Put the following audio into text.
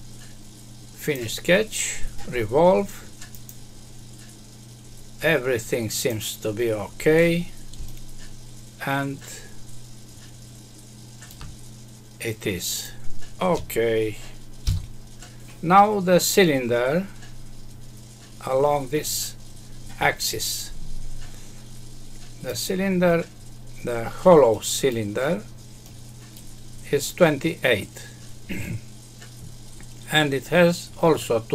Finish sketch, revolve. Everything seems to be okay, and it is okay. Now the cylinder along this axis, the cylinder, the hollow cylinder, is 28 and it has also